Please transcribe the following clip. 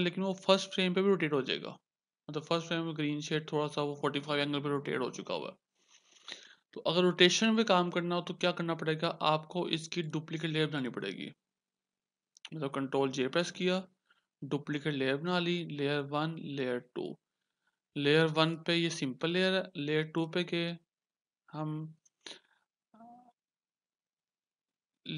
लेकिन वो first frame पे भी रोटेट हो जाएगा, मतलब फर्स्ट फ्रेम में ग्रीन शेड थोड़ा सा वो 45 एंगल पे रोटेट हो चुका हुआ है। तो अगर रोटेशन पे काम करना हो तो क्या करना पड़ेगा, आपको इसकी डुप्लीकेट लेयर बनानी पड़ेगी। मतलब कंट्रोल जे प्रेस किया, डुप्लीकेट लेयर बना ली, लेयर 1 लेयर 2। लेयर 1 पे ये सिंपल लेयर है, लेयर 2 पे के हम